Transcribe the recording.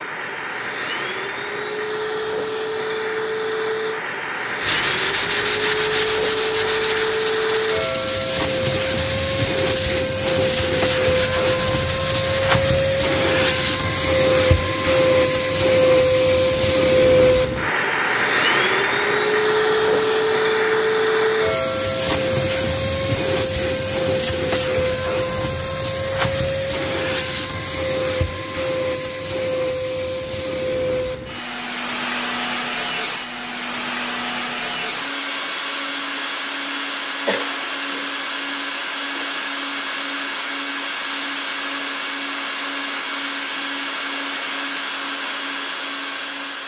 (no speech)